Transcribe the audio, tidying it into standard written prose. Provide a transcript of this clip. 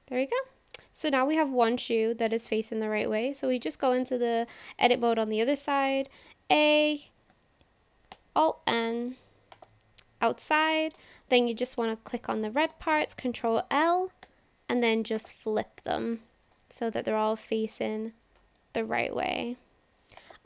There you go. So now we have one shoe that is facing the right way. So we just go into the edit mode on the other side, A, Alt-N, outside. Then you just want to click on the red parts, Control-L, and then just flip them so that they're all facing the right way.